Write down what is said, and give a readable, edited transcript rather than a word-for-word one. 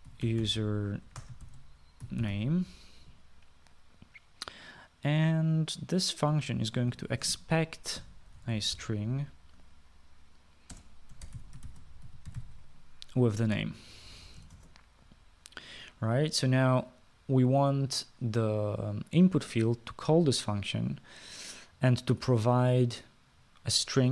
user name. And this function is going to expect a string with the name. Right, so now we want the input field to call this function and to provide a string